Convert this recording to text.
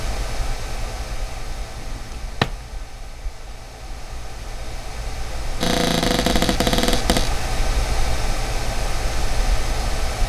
(no speech)